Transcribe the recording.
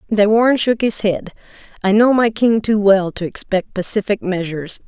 De Warenne shook his head. "I know my king too well to expect pacific measures.